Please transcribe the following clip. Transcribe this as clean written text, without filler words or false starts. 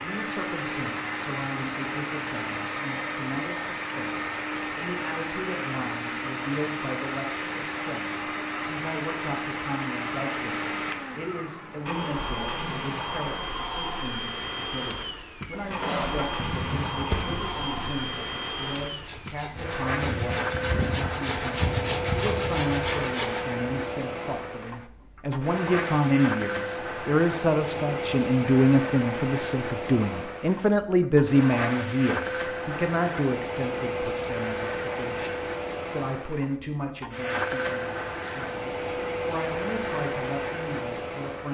The circumstances surrounding Acres of Darkness and its tremendous success, and the attitude of mind revealed by the lecture itself, and by what Dr. Conway does with it is illuminative of his character, his aims, his ability. When I suggested that this was surely an example of oil cast upon the water of education, he was unnaturally and then said thoughtfully, "As one gets on in years, there is satisfaction in doing a thing for the sake of doing it." Infinitely busy man that he is, he cannot do extensive personal investigation. Could I put in too much advanced mathematical skill? For I only try to let him know what a friend